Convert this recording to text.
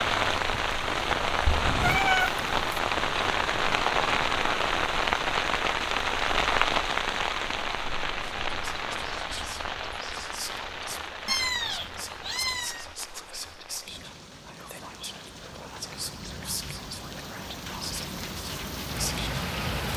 (no speech)